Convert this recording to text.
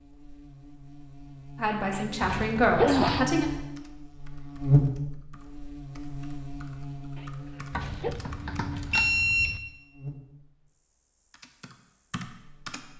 Had by some chattering girls cutting.